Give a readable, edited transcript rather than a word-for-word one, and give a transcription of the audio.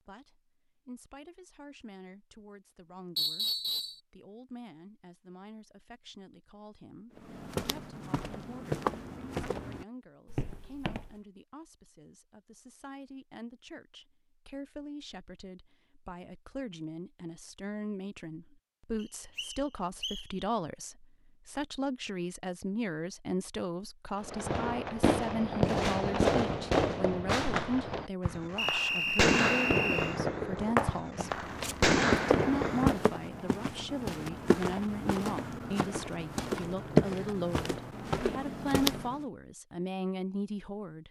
But, in spite of his harsh manner towards the wrongdoer, the old man, as the miners affectionately called him, kept law and order for young girls came out under the auspices of the society and the church, carefully shepherded by a clergyman and a stern matron. Boots still cost $50. Such luxuries as mirrors and stoves cost as high as $700 each. When the road opened, there was a rush of girls for dance halls. It did not modify the rough chivalry of an unwritten law. Made a strike, he looked a little lowered. He had a clan of followers, a mang and needy horde.